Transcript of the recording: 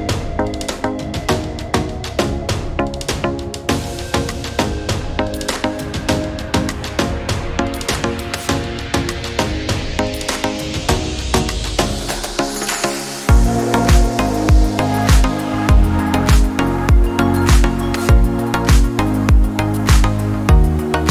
(no speech)